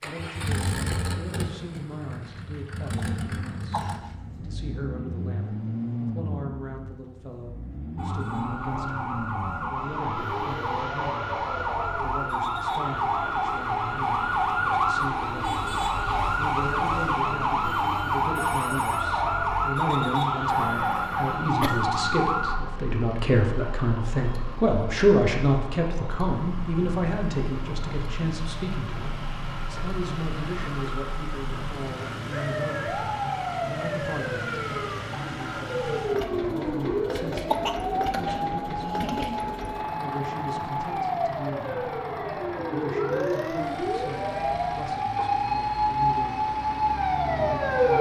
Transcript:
Cindy Meyer, Dave Pell, to see her under the lamp, one arm around the little fellow stood against him. The other letters of the stone reminding them once more how easy it is to skip it if they do not care for that kind of thing. Well, I'm sure I should not have kept the comb, even if I had taken it just to get a chance of speaking to her. That is my condition, is what people would call